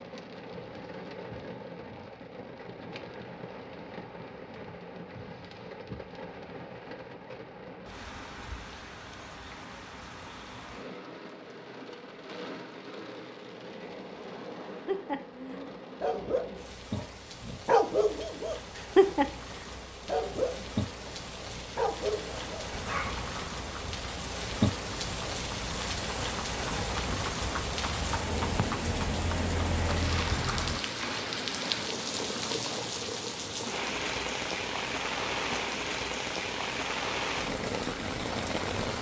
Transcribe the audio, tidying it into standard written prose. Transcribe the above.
(no speech)